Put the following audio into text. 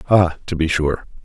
Ah, to be sure.